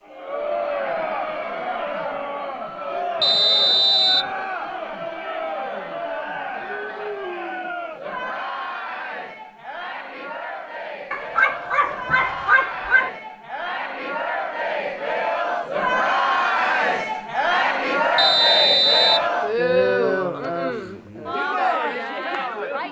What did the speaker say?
(no speech)